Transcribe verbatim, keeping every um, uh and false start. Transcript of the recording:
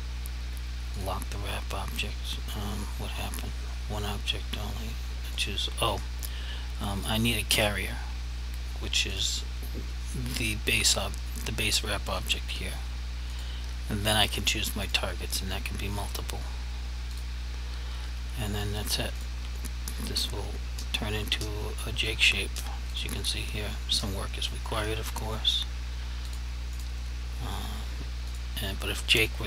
lock the wrap object. Um, what happened? One object only. I choose. Oh, um, I need a carrier, which is the base ob the base wrap object here, and then I can choose my targets, and that can be multiple. And then that's it. This will turn into a Jake shape. As you can see here, some work is required, of course. Um, and but if Jake were